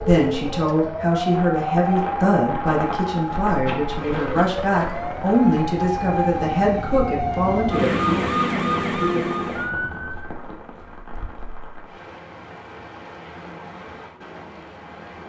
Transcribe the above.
Then she told how she heard a heavy thud by the kitchen fire, which made her rush back, only to discover that the head cook had fallen to the floor.